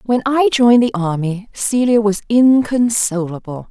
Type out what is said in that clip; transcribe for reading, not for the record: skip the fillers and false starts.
When I joined the army, Celia was inconsolable.